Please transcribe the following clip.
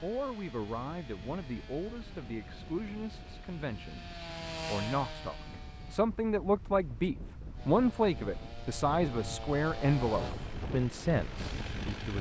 Or we've arrived at one of the oldest of the exclusionists' conventions, or Nostoc. Something that looked like beef, one flake of it, the size of a square envelope. Quincense.